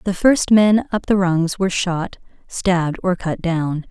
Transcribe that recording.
The first men up the rungs were shot, stabbed, or cut down.